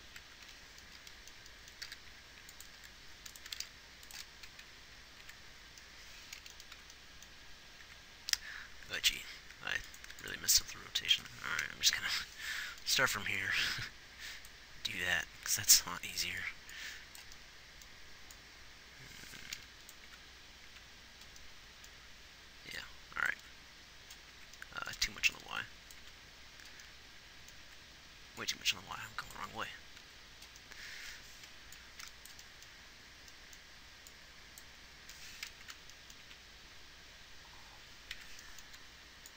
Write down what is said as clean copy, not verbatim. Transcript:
But gee, I really messed up the rotation. Alright, I'm just gonna start from here. Do that, because that's a lot easier. Yeah, alright. Too much on the Y. Way too much on the Y. I'm going the wrong way.